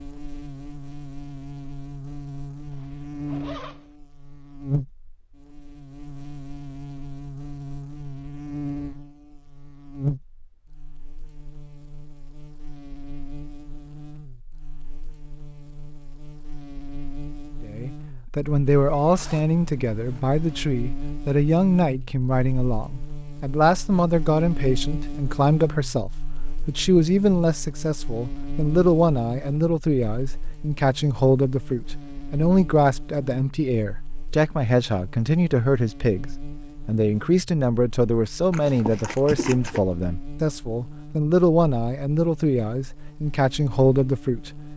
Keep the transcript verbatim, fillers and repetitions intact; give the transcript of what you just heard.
That when they were all standing together by the tree, that a young knight came riding along. At last the mother got impatient and climbed up herself, but she was even less successful than Little One Eye and Little Three Eyes in catching hold of the fruit, and only grasped at the empty air. Jack my Hedgehog continued to herd his pigs, and they increased in number till there were so many that the forest seemed full of them. Successful than Little One Eye and Little Three Eyes in catching hold of the fruit,